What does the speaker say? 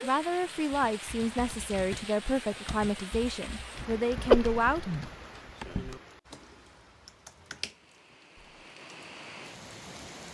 Rather, a free life seems necessary to their perfect acclimatization, where they can go out.